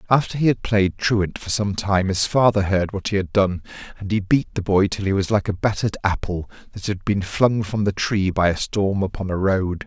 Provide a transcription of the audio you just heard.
After he had played truant for some time, his father heard what he had done, and he beat the boy till he was like a battered apple that had been flung from the tree by a storm upon a road.